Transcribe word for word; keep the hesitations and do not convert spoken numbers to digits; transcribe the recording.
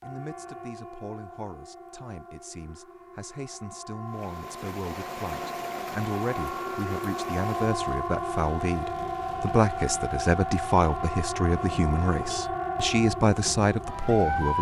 In the midst of these appalling horrors, time, it seems, has hastened still more on its bewildered flight, and already we have reached the anniversary of that foul deed, the blackest that has ever defiled the history of the human race. She is by the side of the poor who have